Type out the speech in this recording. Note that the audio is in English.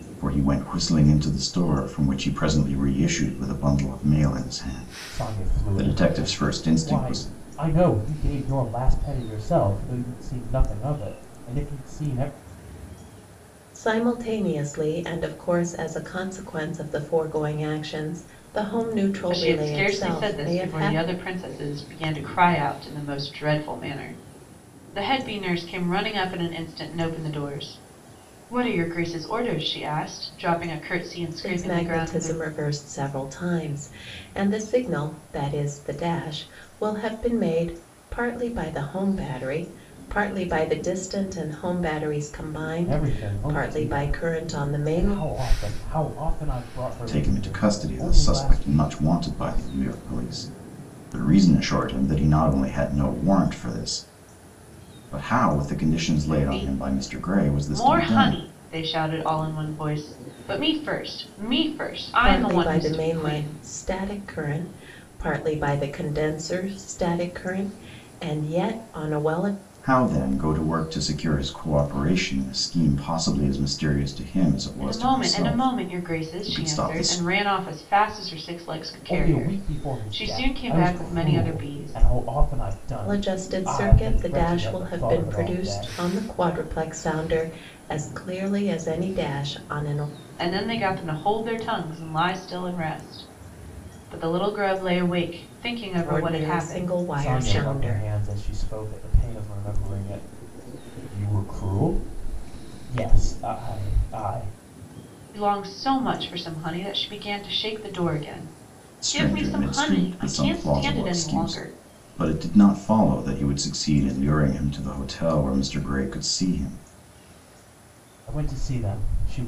for he went whistling into the store, from which he presently reissued with a bundle of mail in his hand. The detective's first instinct was... I know, you gave your last penny yourself, though you'd seen nothing of it. And if you'd seen it... Simultaneously, and of course as a consequence of the foregoing actions, the home neutral relay itself said this before the other princesses began to cry out in the most dreadful manner. The head bee nurse came running up in an instant and opened the doors. "What are your Grace's orders?" she asked, dropping a curtsy and scraping the ground. Magnetism reversed several times, and the signal, that is, the dash, will have been made partly by the home battery, partly by the distant and home batteries combined, partly by current on the main. How often I've brought her... Take him into custody as a suspect and much wanted by the New York police. But reason assured him that he not only had no warrant for this, but how, with the conditions laid on him by Mr. Gray, was this to be done? More honey, they shouted all in one voice. But me first, I'm the one who's to be clean. Partly by the mainline static current, partly by the condenser static current, and yet on a How then go to work to secure his cooperation in a scheme possibly as mysterious to him as it was to himself? In a moment, your Graces, she answered, and ran off as fast as her 6 legs could carry her. She soon came back with many other bees. Well-adjusted circuit, the dash will have been produced on the quadruplex sounder as clearly as any dash on an... And then they got them to hold their tongues and lie still and rest. But the little grub lay awake, thinking over what had happened. Single wire sounder. Her hands as she spoke at the pain of remembering it. You were cruel? Yes, I. She longed so much for some honey that she began to shake the door again. Give me some honey. I can't stand it any longer. But it did not follow that he would succeed in luring him to the hotel where Mr. Gray could see him. I went to see them. She